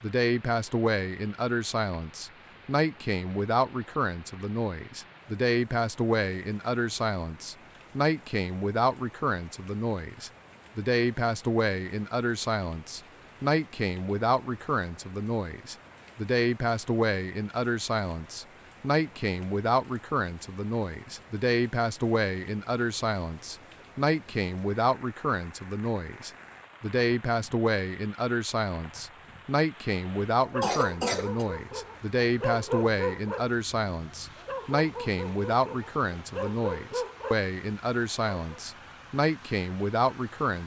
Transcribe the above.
The day passed away in utter silence. Night came without recurrence of the noise. The day passed away in utter silence. Night came without recurrence of the noise. The day passed away in utter silence. Night came without recurrence of the noise. The day passed away in utter silence. Night came without recurrence of the noise. The day passed away in utter silence. Night came without recurrence of the noise. The day passed away in utter silence. Night came without recurrence of the noise. The day passed away in utter silence. Night came without recurrence of the noise. In utter silence. Night came without recurrence.